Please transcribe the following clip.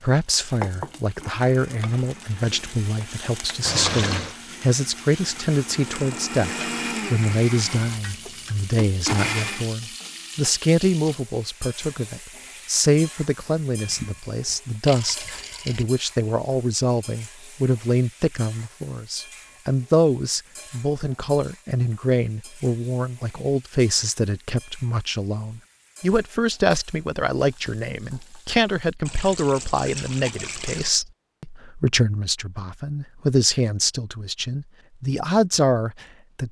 Perhaps fire, like the higher animal and vegetable life it helps to sustain, has its greatest tendency towards death when the night is dying and the day is not yet born. The scanty movables partook of it. Save for the cleanliness of the place, the dust, into which they were all resolving, would have lain thick on the floors, and those, both in color and in grain, were worn like old faces that had kept much alone. You had first asked me whether I liked your name, and candor had compelled a reply in the negative case, returned Mr. Boffin, with his hand still to his chin. The odds are that